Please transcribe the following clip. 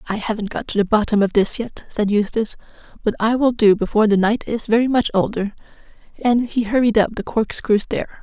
"I haven't got to the bottom of this yet," said Eustace, "but I will do before the night is very much older," and he hurried up the corkscrew stair.